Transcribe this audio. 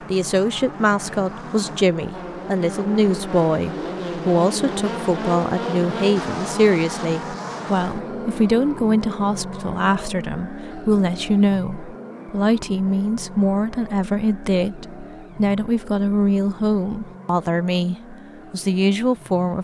The associate mascot was Jimmy, a little newsboy, who also took football at New Haven seriously. Well, if we don't go into hospital after them, we'll let you know. Blighty means more than ever it did, now that we've got a real home. Bother me was the usual form of